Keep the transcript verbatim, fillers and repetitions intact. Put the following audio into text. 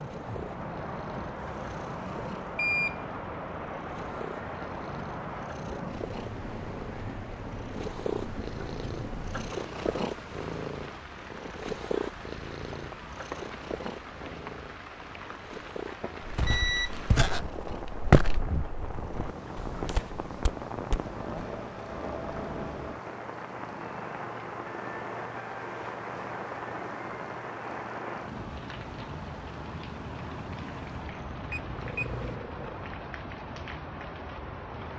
(no speech)